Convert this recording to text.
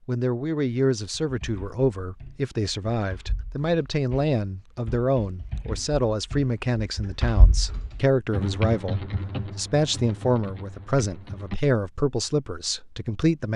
When their weary years of servitude were over, if they survived, they might obtain land of their own or settle as free mechanics in the towns. Character of his rival dispatched the informer with a present of a pair of purple slippers to complete the